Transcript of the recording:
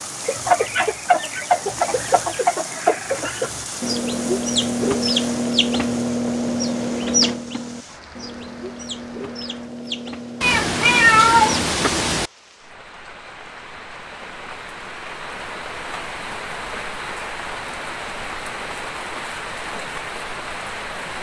(no speech)